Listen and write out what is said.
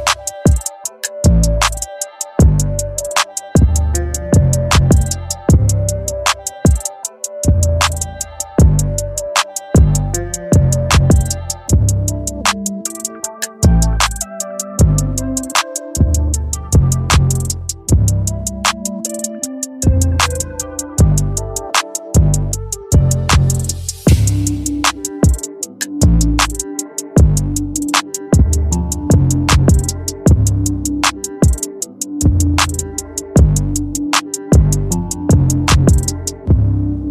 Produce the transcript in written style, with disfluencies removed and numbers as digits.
(no speech)